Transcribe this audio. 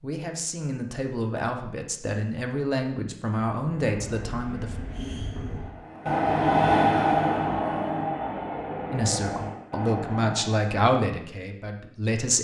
We have seen in the table of alphabets that in every language from our own day to the time of the in a circle look much like our letter K, but letters